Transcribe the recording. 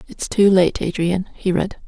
It's too late, Adrian, he read.